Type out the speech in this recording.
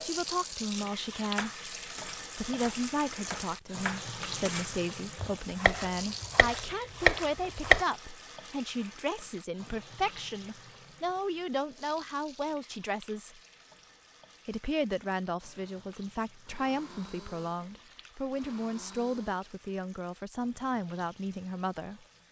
She will talk to him all she can." "But he doesn't like her to talk to him," said Miss Daisy, opening her fan. "I can't think where they pick it up. And she dresses in perfection. Oh, you don't know how well she dresses." It appeared that Randolph's vigil was in fact triumphantly prolonged, for Winterbourne strolled about with the young girl for some time without meeting her mother.